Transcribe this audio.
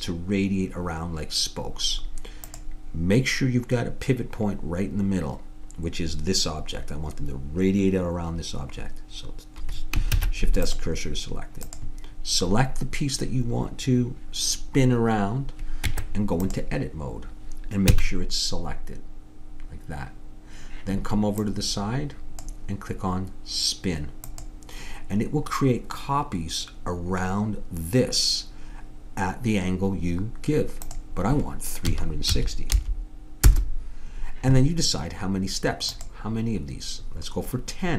to radiate around like spokes. Make sure you've got a pivot point right in the middle, which is this object. I want them to radiate around this object. So Shift S, cursor to select it. Select the piece that you want to spin around and go into edit mode and make sure it's selected like that. Then come over to the side and click on spin, and it will create copies around this at the angle you give, but I want 360. And then you decide how many steps, how many of these. Let's go for 10.